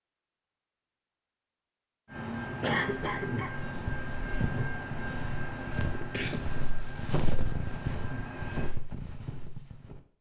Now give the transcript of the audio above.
(no speech)